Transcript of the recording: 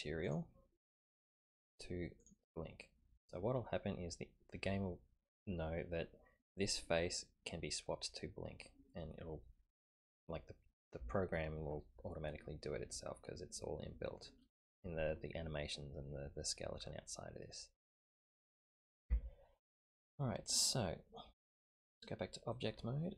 material to blink. So what will happen is the game will know that this face can be swapped to blink, and it'll, like the program will automatically do it itself because it's all inbuilt in the animations and the skeleton outside of this. Alright, so let's go back to object mode.